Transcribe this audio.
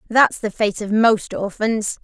That's the fate of most orphans.